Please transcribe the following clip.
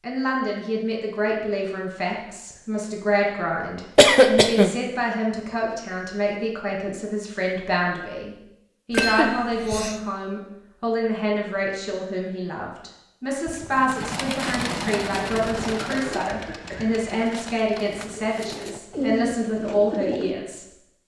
In London, he had met the great believer in facts, Mr. Gradgrind, and had been sent by him to Coketown to make the acquaintance of his friend Bounderby. He died while they brought him home, holding the hand of Rachel, whom he loved. Mrs. Sparsit stood behind a tree like Robinson Crusoe in his ambuscade against the savages, and listened with all her ears.